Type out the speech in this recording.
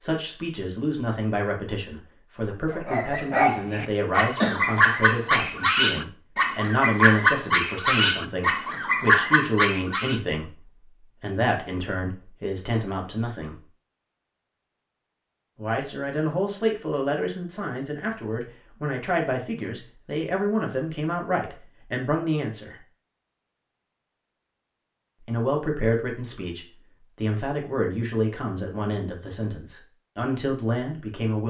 Such speeches lose nothing by repetition, for the perfectly patent reason that they arise from concentrated thought and feeling, and not a mere necessity for saying something, which usually means anything, and that, in turn, is tantamount to nothing. Why, sir, I done a whole slate full of letters and signs, and afterward, when I tried by figures, they every one of them came out right, and brung the answer. In a well-prepared written speech, the emphatic word usually comes at one end of the sentence. Untilled land became a